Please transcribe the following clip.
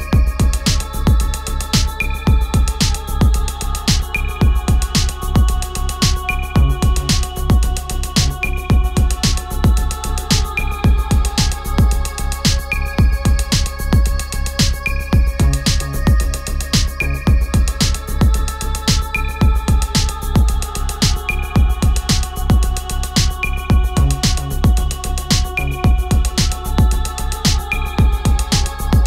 (no speech)